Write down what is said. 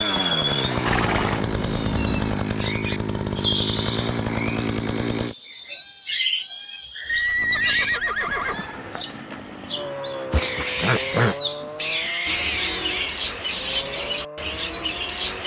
(no speech)